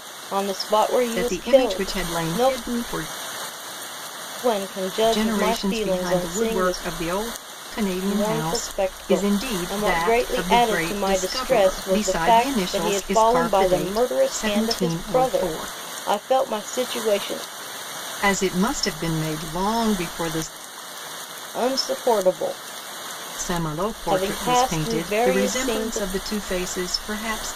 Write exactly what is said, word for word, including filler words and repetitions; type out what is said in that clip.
on the spot where he was killed. That the image which had lain no hidden for one can judge generations behind the woodwork of the old Canadian house is indeed that greatly of the added great to my distress was the fact the that he had fallen by the murderous hand of his brother. I felt my situation, as it must have been made long before this unsupportable Saint-Malo portrait was painted. The resemblance of the two faces, perhaps